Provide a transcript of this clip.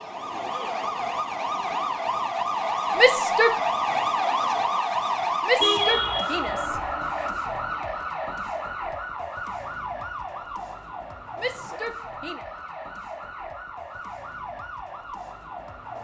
Mr. Penis. Mr. Penis.